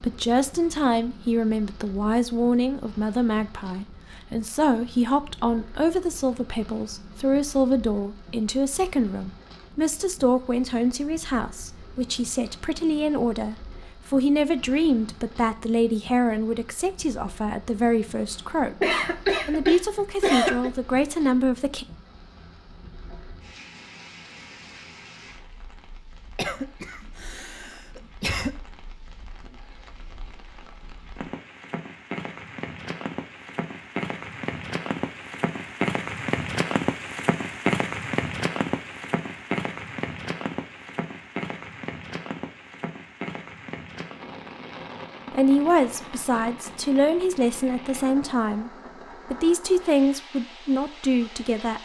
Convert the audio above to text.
But just in time he remembered the wise warning of Mother Magpie, and so he hopped on over the silver pebbles, through a silver door, into a second room. Mr. Stork went home to his house, which he set prettily in order, for he never dreamed but that the Lady Heron would accept his offer at the very first crow. In the beautiful cathedral, the greater number of the and he was, besides, to learn his lesson at the same time. But these two things would not do together